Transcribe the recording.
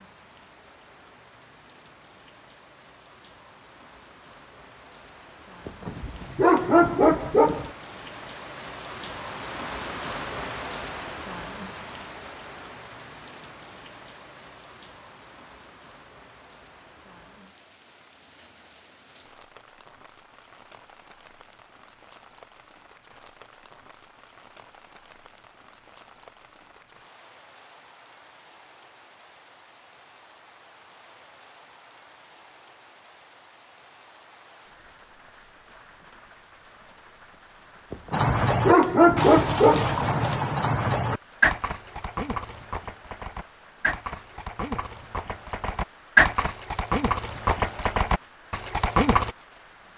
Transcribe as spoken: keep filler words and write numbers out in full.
(no speech)